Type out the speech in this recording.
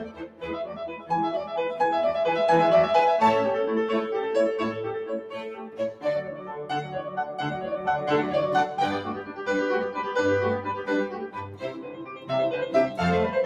(no speech)